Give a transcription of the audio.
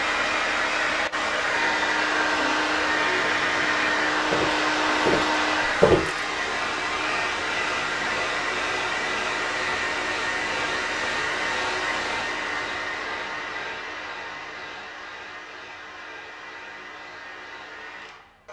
(no speech)